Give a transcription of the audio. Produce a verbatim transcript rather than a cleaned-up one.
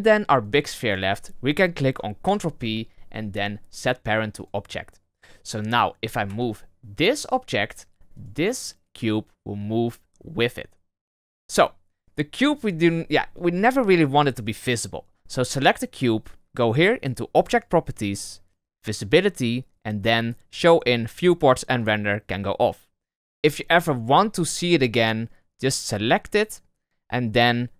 Then our big sphere left, we can click on control P and then set parent to object. So now if I move this object, this cube will move with it. So the cube we didn't, yeah, we never really want it to be visible. So select the cube, go here into object properties, visibility, and then show in viewports and render can go off. If you ever want to see it again, just select it and then